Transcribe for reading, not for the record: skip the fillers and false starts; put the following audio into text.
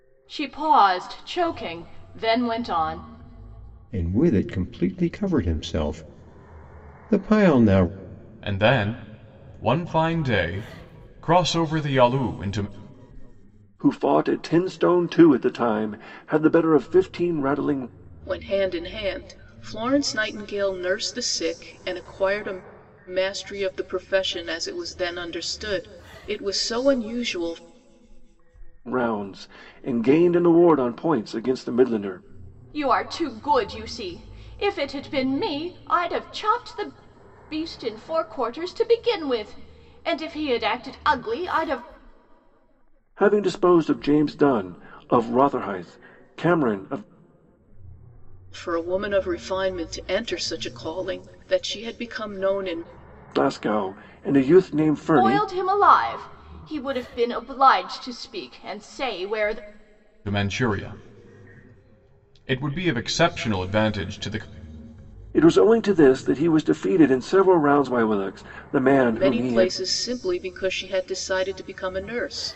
She paused, choking, then went on. And with it completely covered himself. The pile now. And then, one fine day, cross over the Yalu into... who fought at 10 stone 2 at the time, had the better of 15 rattling... Went hand in hand. Florence Nightingale nursed the sick and acquired a mastery of the profession as it was then understood. It was so unusual... rounds, and gained an award on points against the Midlander. You are too good, you see. If it had been me, I'd have chopped the beast in 4 quarters to begin with. And if he had acted ugly, I'd have... Having disposed of James Dunn, of Rotherhithe, Cameron, of... For a woman of refinement to enter such a calling, that she had become known in... Glasgow, and a youth named Fernie... Boiled him alive. He would have been obliged to speak, and say where the... To Manchuria. It would be of exceptional advantage to the... It was owing to this that he was defeated in several rounds by Willox, the man whom he... Many places simply because she had decided to become a nurse.